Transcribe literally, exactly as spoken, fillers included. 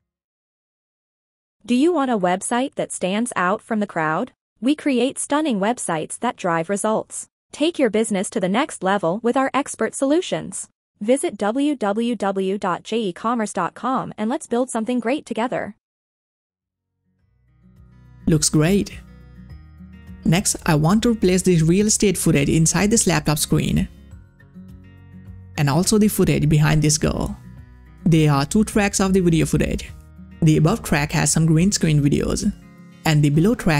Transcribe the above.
Do you want a website that stands out from the crowd? We create stunning websites that drive results. Take your business to the next level with our expert solutions. Visit w w w dot j e commerce dot com and let's build something great together. Looks great. Next, I want to replace the real estate footage inside this laptop screen and also the footage behind this girl. There are two tracks of the video footage. The above track has some green screen videos and the below track